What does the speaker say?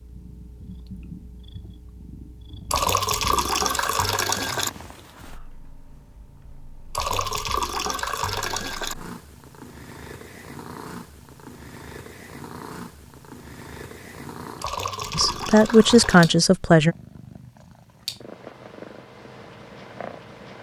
That which is conscious of pleasure.